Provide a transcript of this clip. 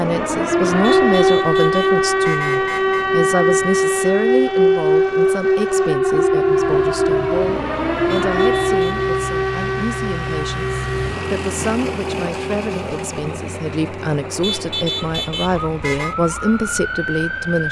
and it was not a matter of indifference to me, as I was necessarily involved in some expenses at Miss Baldurstone Hall, and I had seen with some uneasy impatience that the sum which my travelling expenses had left unexhausted at my arrival there was imperceptibly diminished.